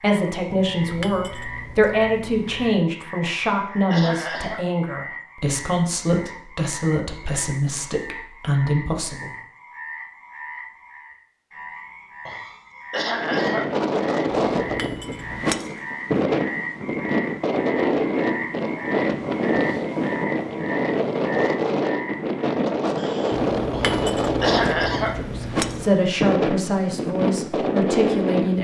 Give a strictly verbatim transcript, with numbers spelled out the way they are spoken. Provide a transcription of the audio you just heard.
As the technicians worked, their attitude changed from shocked numbness to anger. Disconsolate, desolate, pessimistic, and impossible. Said a sharp, precise voice, articulating